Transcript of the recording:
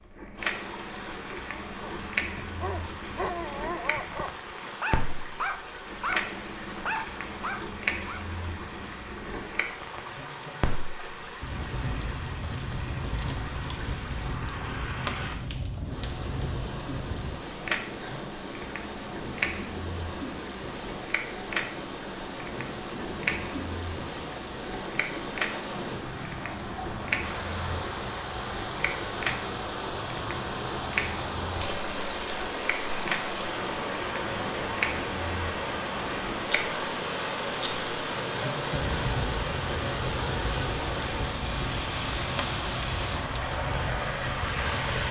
(no speech)